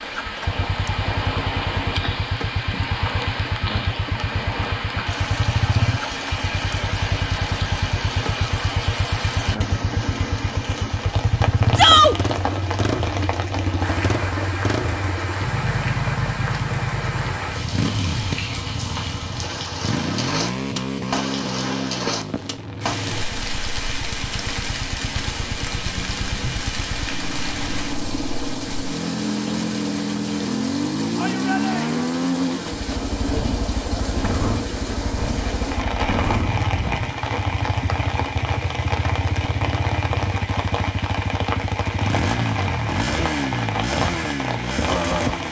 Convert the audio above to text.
(no speech)